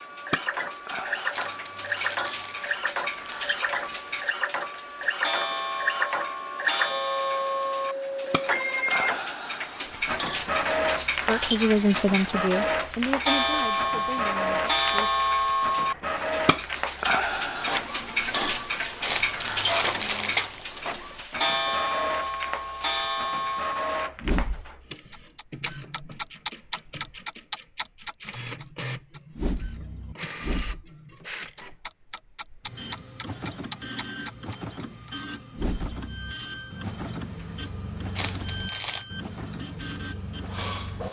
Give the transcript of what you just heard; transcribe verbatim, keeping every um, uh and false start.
Work has arisen for them to do, and they have been obliged to bring them in the best way.